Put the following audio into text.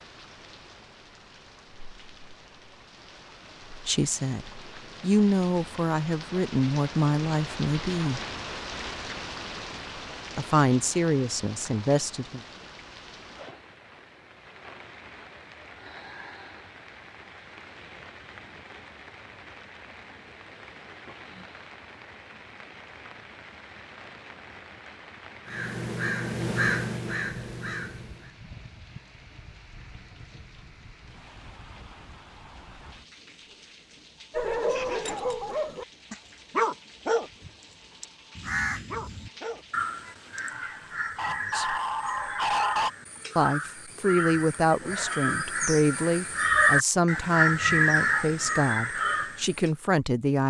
She said, "You know, for I have written what my life may be." A fine seriousness invested me. Life, freely without restraint, bravely, as sometime she might face God, she confronted the